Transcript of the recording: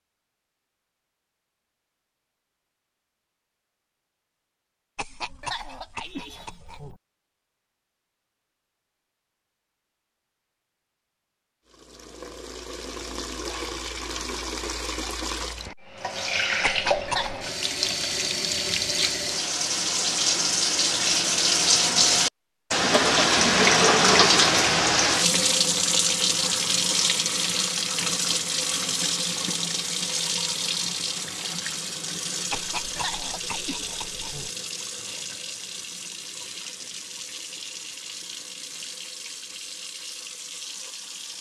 (no speech)